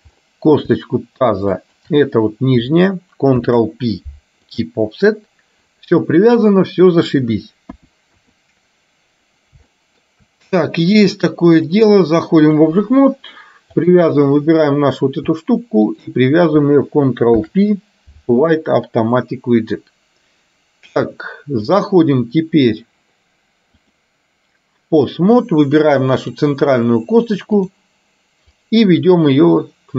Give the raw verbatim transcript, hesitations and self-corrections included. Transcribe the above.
косточку таза. Это вот нижняя. контрол пи. Keep Offset. Все привязано, все зашибись. Так, есть такое дело. Заходим в Object Mode. Привязываем, выбираем нашу вот эту штуку и привязываем ее контрол пи. Light Automatic Widget. Так, заходим теперь в Pose Mode. Выбираем нашу центральную косточку и ведем ее к